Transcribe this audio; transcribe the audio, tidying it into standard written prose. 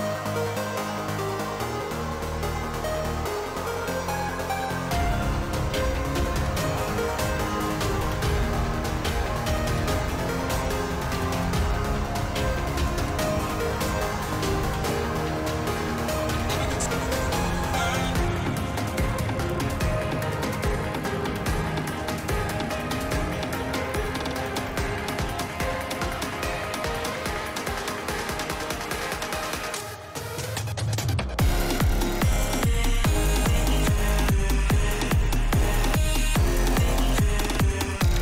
(no speech)